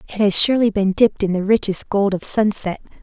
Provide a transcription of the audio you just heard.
It has surely been dipped in the richest gold of sunset.